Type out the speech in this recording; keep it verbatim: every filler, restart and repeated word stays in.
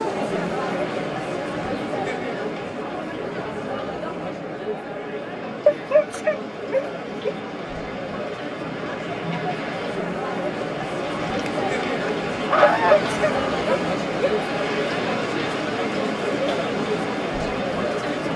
(no speech)